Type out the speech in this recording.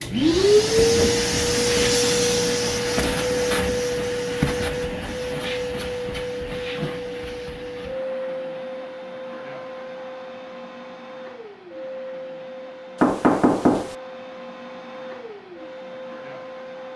(no speech)